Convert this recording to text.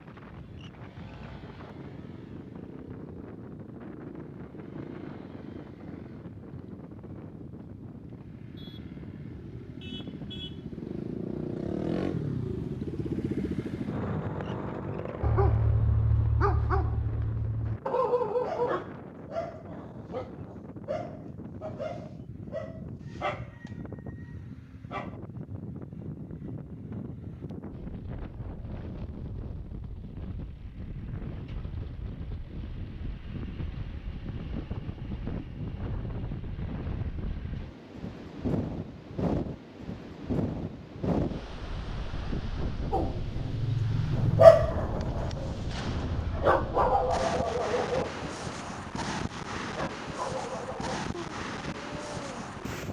(no speech)